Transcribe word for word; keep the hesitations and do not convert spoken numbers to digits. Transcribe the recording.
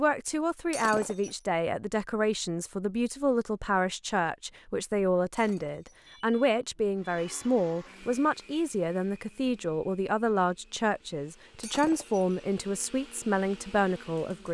work two or three hours of each day at the decorations for the beautiful little parish church which they all attended, and which, being very small, was much easier than the cathedral or the other large churches to transform into a sweet-smelling tabernacle of green.